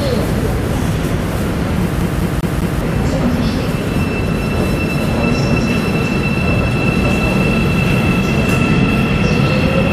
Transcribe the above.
(no speech)